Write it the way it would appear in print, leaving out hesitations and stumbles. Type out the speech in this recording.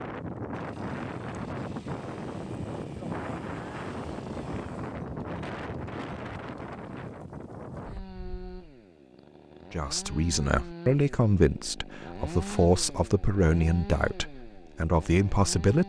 Just reasoner, thoroughly convinced of the force of the Pyrrhonian doubt and of the impossibility